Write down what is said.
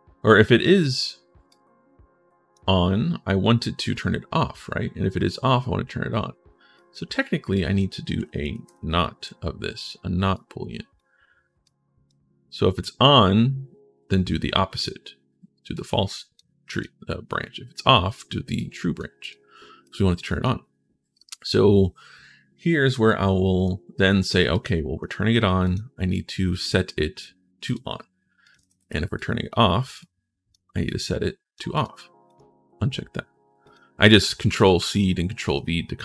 Or if it is on, I want it to turn it off, right? And if it is off, I want to turn it on. So technically I need to do a not of this, a not Boolean. So if it's on, then do the opposite. Do the false tree branch. If it's off, do the true branch. So we want it to turn it on. So here's where I will then say, okay, well, we're turning it on. I need to set it to on. And if we're turning it off, I need to set it to off. Uncheck that. I just Control-C and Control-V to